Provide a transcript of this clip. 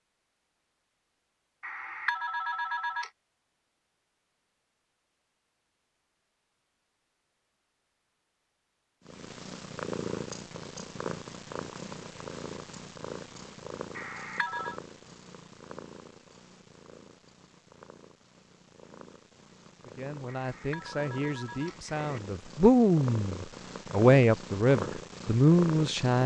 Again, when I thinks I hears a deep sound of boom away up the river, the moon was shining.